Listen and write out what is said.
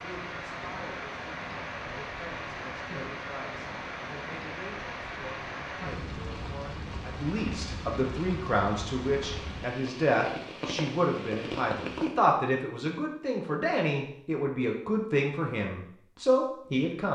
Least of the 3 crowns to which, at his death, she would have been entitled. He thought that if it was a good thing for Danny, it would be a good thing for him. So he had come.